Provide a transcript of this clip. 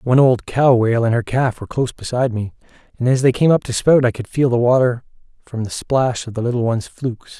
One old cow whale and her calf were close beside me, and as they came up to spout I could feel the water from the splash of the little one's flukes.